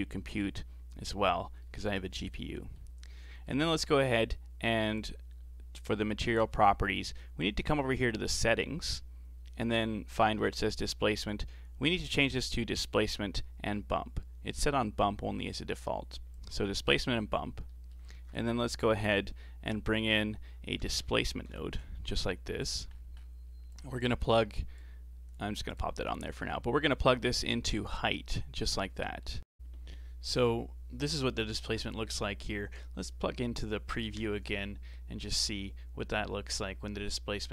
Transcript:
compute as well because I have a GPU. And then let's go ahead and for the material properties, we need to come over here to the settings and then find where it says displacement. We need to change this to displacement and bump. It's set on bump only as a default. So displacement and bump. And then let's go ahead and bring in a displacement node just like this. We're going to plug, I'm just going to pop that on there for now, but we're going to plug this into height just like that. So this is what the displacement looks like here. Let's plug into the preview again and just see what that looks like when the displacement